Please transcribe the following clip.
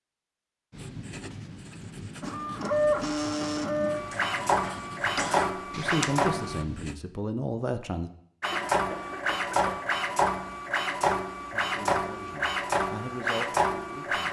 You see, it's just the same principle in all their I have resolved